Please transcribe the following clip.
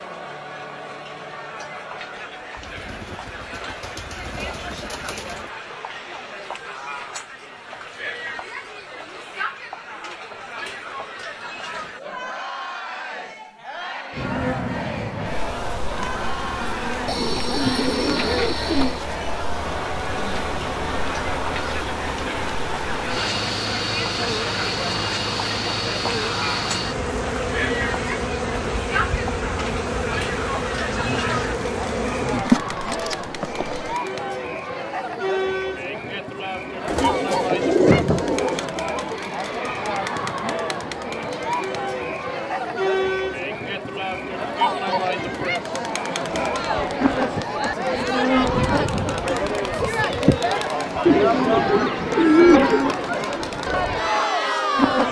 (no speech)